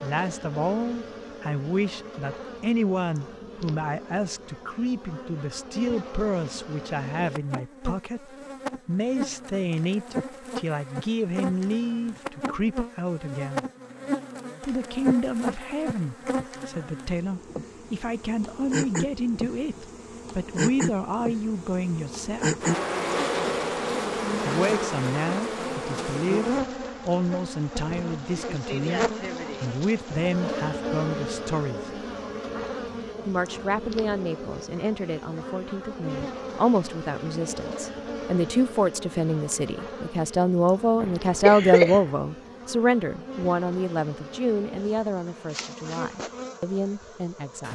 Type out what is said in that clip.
Last of all, I wish that anyone whom I ask to creep into the steel purse which I have in my pocket may stay in it till I give him leave to creep out again. "To the kingdom of heaven," said the tailor, "if I can only get into it. But whither are you going yourself?" The works are now, it is believed, almost entirely discontinued, and with them have come the stories. He marched rapidly on Naples and entered it on the 14th of May, almost without resistance, and the two forts defending the city, the Castel Nuovo and the Castel del Uovo, surrendered, one on the 11th of June and the other on the 1st of July, rebellion and exile.